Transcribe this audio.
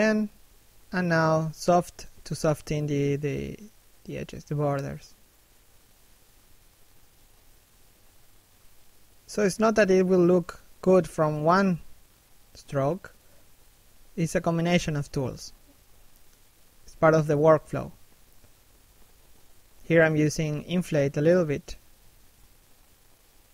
and now to soften the edges, the borders. So it's not that it will look good from one stroke, it's a combination of tools. It's part of the workflow. Here I'm using Inflate a little bit